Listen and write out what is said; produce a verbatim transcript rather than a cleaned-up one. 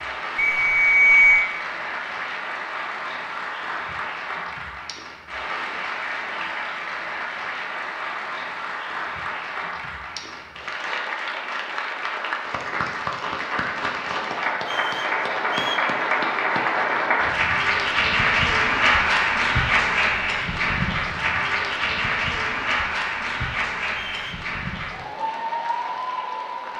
(no speech)